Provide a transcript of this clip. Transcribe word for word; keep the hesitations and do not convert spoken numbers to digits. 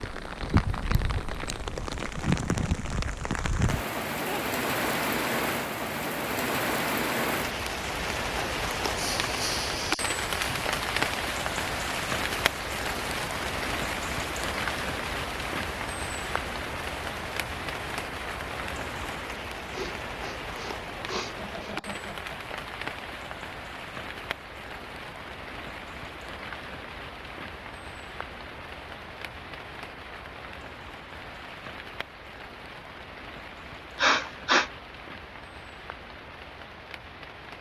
(no speech)